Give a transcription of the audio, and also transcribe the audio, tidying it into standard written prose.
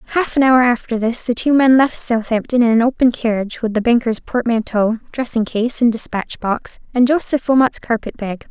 Half an hour after this, the two men left Southampton in an open carriage with the banker's portmanteau, dressing case and dispatch box, and Joseph Wilmot's carpet bag.